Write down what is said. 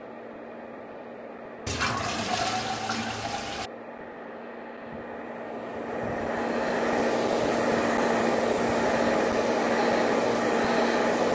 (no speech)